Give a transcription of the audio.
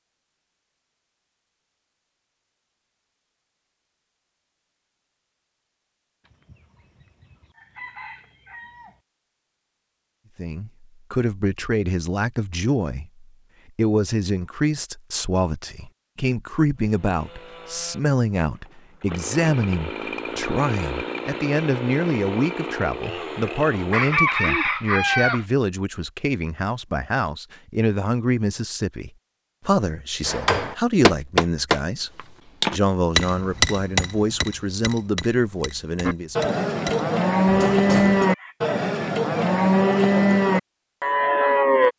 Could have betrayed his lack of joy. It was his increased suavity. Came creeping about, smelling out, examining, trying. At the end of nearly a week of travel, the party went into camp near a shabby village which was caving house by house into the hungry Mississippi. "Father," she said, "how do you like me in this guise?" Jean Valjean replied in a voice which resembled the bitter voice of an envious man.